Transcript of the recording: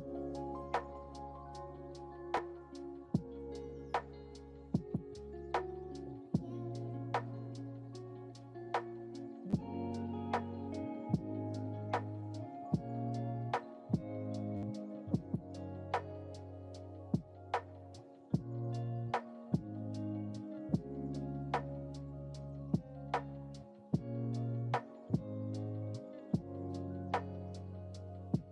(no speech)